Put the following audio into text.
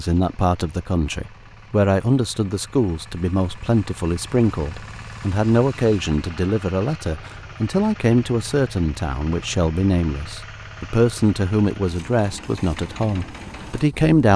in that part of the country, where I understood the schools to be most plentifully sprinkled, and had no occasion to deliver a letter until I came to a certain town which shall be nameless. The person to whom it was addressed was not at home, but he came down